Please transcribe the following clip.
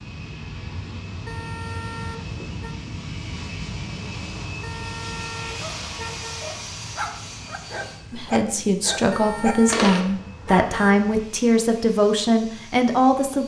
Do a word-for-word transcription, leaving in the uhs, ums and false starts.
Hence he had struck off with his gun, that time with tears of devotion and all the